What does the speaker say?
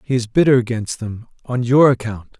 He is bitter against them on your account.